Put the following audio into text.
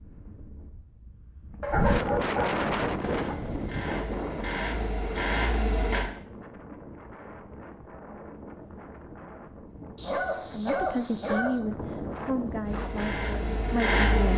Not the cousin Amy with whom guys loved Mike and Blue.